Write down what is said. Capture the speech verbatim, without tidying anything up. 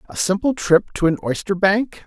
A simple trip to an oyster bank?